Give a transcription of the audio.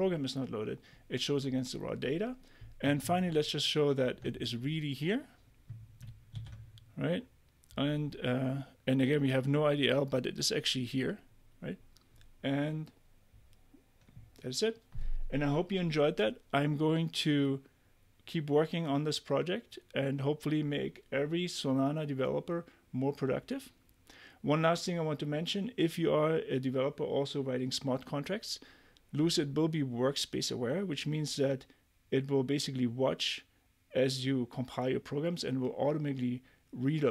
program is not loaded, it shows against the raw data. And finally, let's just show that it is really here, right? And again, we have no IDL, but it is actually here, right? And that's it. And I hope you enjoyed that. I'm going to keep working on this project and hopefully make every Solana developer more productive. One last thing I want to mention, if you are a developer also writing smart contracts, Lucid will be workspace aware, which means that it will basically watch as you compile your programs and will automatically reload